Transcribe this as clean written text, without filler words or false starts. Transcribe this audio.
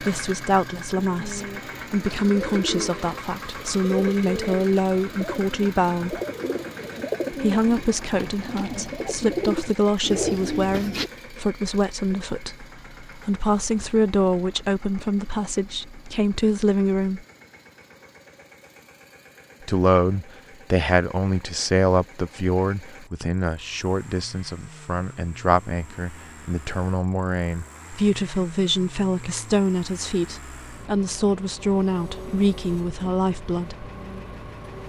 This was doubtless Lamass, and becoming conscious of that fact, Sir Norman made her a low and courtly bow. He hung up his coat and hat, slipped off the galoshes he was wearing, for it was wet underfoot, and passing through a door which opened from the passage, came to his living room. To load, they had only to sail up the fjord within a short distance of the front and drop anchor in the terminal moraine. Beautiful Vision fell like a stone at his feet, and the sword was drawn out, reeking with her lifeblood.